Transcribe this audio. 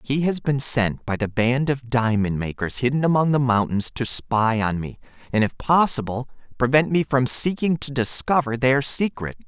He has been sent by the band of diamond makers hidden among the mountains to spy on me, and if possible, prevent me from seeking to discover their secret.